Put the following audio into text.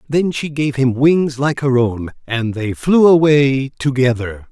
Then she gave him wings like her own, and they flew away together.